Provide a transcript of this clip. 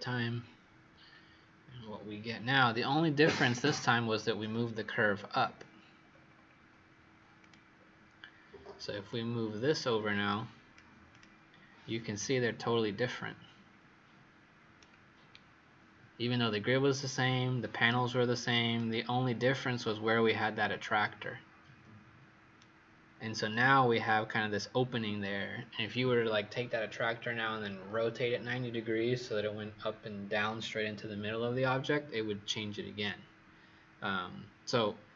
time and what we get now. The only difference this time was that we moved the curve up. So if we move this over now, you can see they're totally different. Even though the grid was the same, the panels were the same, the only difference was where we had that attractor. And so now we have kind of this opening there. And if you were to like take that attractor now and then rotate it 90 degrees so that it went up and down straight into the middle of the object, it would change it again. So